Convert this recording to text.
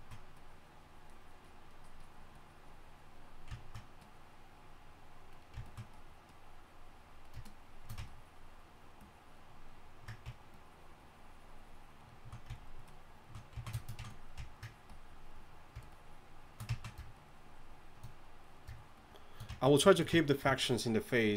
I will try to keep the factions in the face